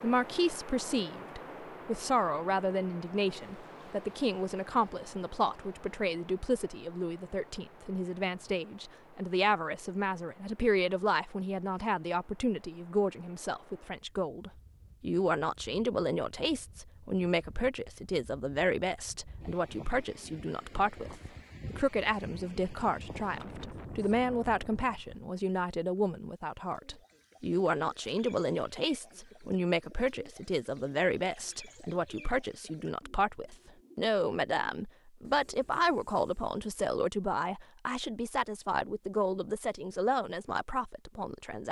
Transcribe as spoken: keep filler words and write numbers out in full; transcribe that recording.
The Marquise perceived, with sorrow rather than indignation, that the king was an accomplice in the plot which betrayed the duplicity of Louis the Thirteenth in his advanced age, and the avarice of Mazarin at a period of life when he had not had the opportunity of gorging himself with French gold. You are not changeable in your tastes. When you make a purchase, it is of the very best, and what you purchase you do not part with. The crooked atoms of Descartes triumphed. To the man without compassion was united a woman without heart. You are not changeable in your tastes. When you make a purchase, it is of the very best, and what you purchase you do not part with. No, madame, but if I were called upon to sell or to buy, I should be satisfied with the gold of the settings alone as my profit upon the transaction.